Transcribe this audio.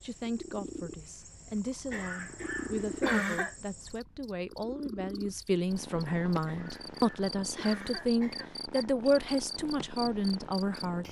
You thanked God for this, and this alone, with a fervor that swept away all rebellious feelings from her mind. Not let us have to think that the word has too much hardened our hearts.